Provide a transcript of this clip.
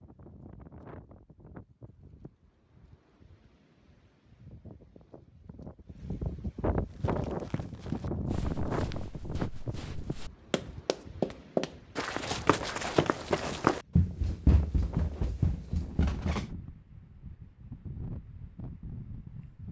(no speech)